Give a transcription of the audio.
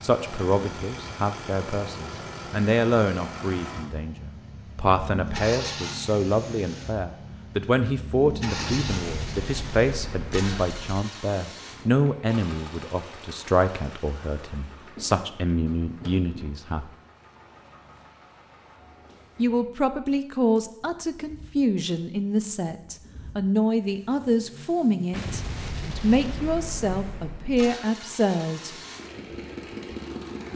Such prerogatives have fair persons, and they alone are free from danger. Parthenopaeus was so lovely and fair, that when he fought in the Theban wars, if his face had been by chance bare, no enemy would offer to strike at or hurt him. Such immunities have. You will probably cause utter confusion in the set, annoy the others forming it, and make yourself appear absurd.